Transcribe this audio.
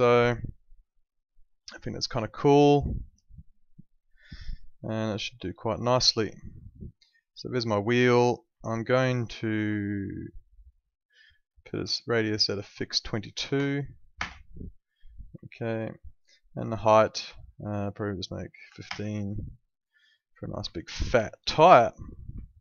So I think that's kind of cool, and it should do quite nicely. So there's my wheel. I'm going to put its radius at a fixed 22. Okay, and the height probably just make 15 for a nice big fat tire.